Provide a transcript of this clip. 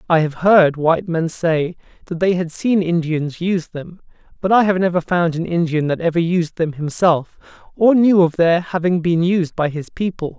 I have heard white men say that they had seen Indians use them, but I have never found an Indian that ever used them himself, or knew of their having been used by his people.